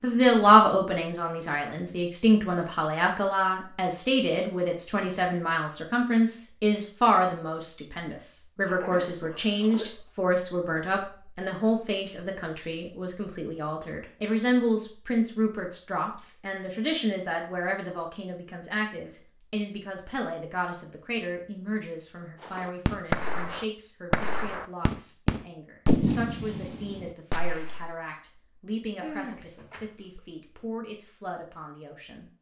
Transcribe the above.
the lava openings on these islands, the extinct one of Haleakala, as stated, with its 27-mile circumference, is far the most stupendous. River courses were changed, forests were burnt up, and the whole face of the country was completely altered. It resembles Prince Rupert's Drops, and the tradition is that wherever the volcano becomes active, it is because Pele, the goddess of the crater, emerges from her fiery furnace and shakes her vitreous locks in anger. Such was the scene as the fiery cataract, leaping a precipice of 50 feet, poured its flood upon the ocean.